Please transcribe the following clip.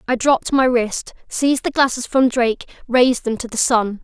I dropped my wrist, seized the glasses from Drake, raised them to the sun.